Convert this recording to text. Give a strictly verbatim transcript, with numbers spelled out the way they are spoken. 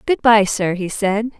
"Goodbye, sir," he said.